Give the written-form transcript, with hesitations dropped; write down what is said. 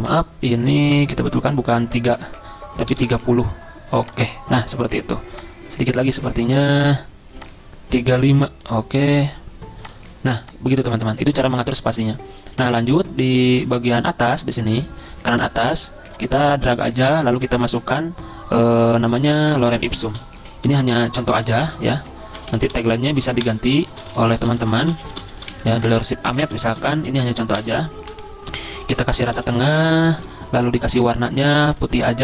Maaf, ini kita betulkan bukan 3 tapi 30. Oke, nah seperti itu. Sedikit lagi sepertinya 35. Oke. Nah, begitu teman-teman. Itu cara mengatur spasinya. Nah, lanjut di bagian atas di sini, kanan atas, kita drag aja lalu kita masukkan namanya lorem ipsum. Ini hanya contoh aja ya. Nanti tagline-nya bisa diganti oleh teman-teman. Ya, dealership Amet misalkan, ini hanya contoh aja. Kita kasih rata tengah, lalu dikasih warnanya putih aja.